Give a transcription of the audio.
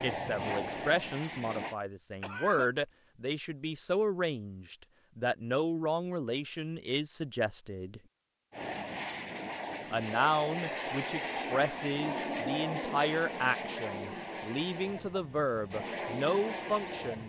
If several expressions modify the same word, they should be so arranged that no wrong relation is suggested. A noun which expresses the entire action, leaving to the verb no function